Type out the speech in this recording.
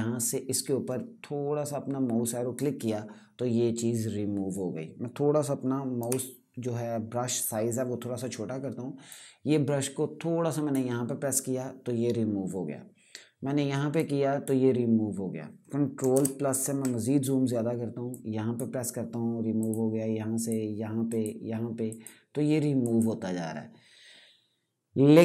यहाँ से इसके ऊपर थोड़ा सा अपना माउस एरो क्लिक किया तो ये चीज़ रिमूव हो गई। मैं थोड़ा सा अपना माउस जो है ब्रश साइज़ है वो थोड़ा सा छोटा करता हूँ। ये ब्रश को थोड़ा सा मैंने यहाँ पे प्रेस किया तो ये रिमूव हो गया, मैंने यहाँ पे किया तो ये रिमूव हो गया। कंट्रोल प्लस से मैं मज़ीद जूम ज़्यादा करता हूँ, यहाँ पे प्रेस करता हूँ, रिमूव हो गया, यहाँ से यहाँ पे तो ये रिमूव होता जा रहा है।